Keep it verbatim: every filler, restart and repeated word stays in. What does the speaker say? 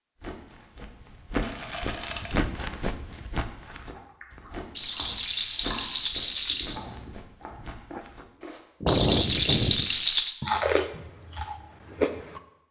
(no speech)